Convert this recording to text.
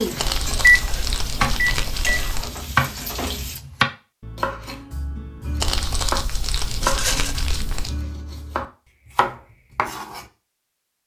(no speech)